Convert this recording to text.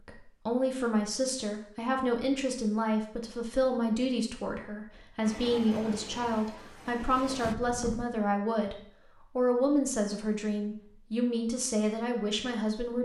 Only for my sister, I have no interest in life but to fulfill my duties toward her. As being the oldest child, I promised our Blessed Mother I would. Or a woman says of her dream, "You mean to say that I wish my husband were